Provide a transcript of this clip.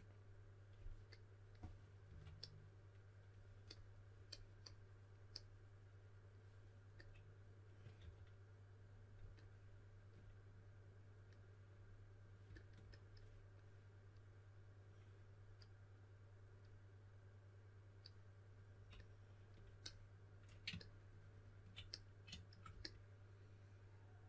(no speech)